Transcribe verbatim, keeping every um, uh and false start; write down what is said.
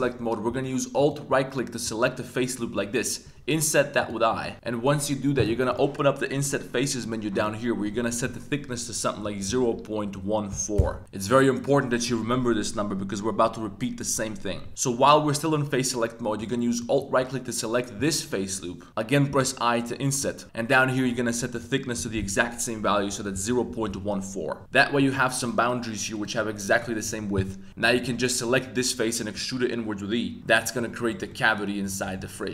select mode, we're going to use Alt right click to select a face loop like this. Inset that with I. And once you do that, you're going to open up the Inset Faces menu down here where you're going to set the thickness to something like zero point one four. It's very important that you remember this number because we're about to repeat the same thing. So while we're still in face select mode, you're going to use Alt right click to select this face loop. Again, press I to inset. And down here, you're going to set the thickness to the exact same value, so that's zero point one four. That way you have some boundaries here which have exactly the same width. Now you can just select this face and extrude it inwards with E. That's going to create the cavity inside the frame.